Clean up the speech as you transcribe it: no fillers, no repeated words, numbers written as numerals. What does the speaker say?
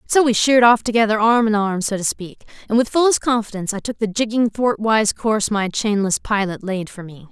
So we sheered off together arm in arm, so to speak, and with fullest confidence I took the jigging thwartwise course my chainless pilot laid for me.